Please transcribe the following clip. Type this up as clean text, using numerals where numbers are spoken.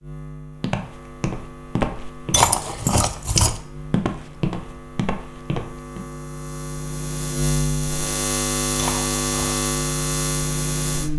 (no speech)